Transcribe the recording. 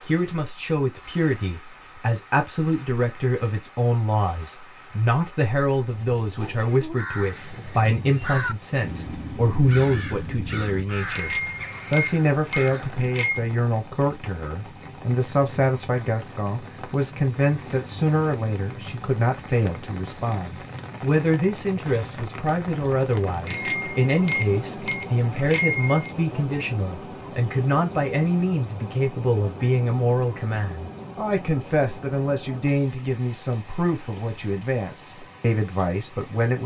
Here it must show its purity as absolute director of its own laws, not the herald of those which are whispered to it by an implanted sense, or who knows what tutelary nature. Thus he never failed to pay his diurnal court to her, and the self-satisfied Gascon was convinced that sooner or later she could not fail to respond. Whether this interest was private or otherwise, in any case the imperative must be conditional, and could not by any means be capable of being a moral command. I confess that unless you deign to give me some proof of what you advance, gave advice, but when it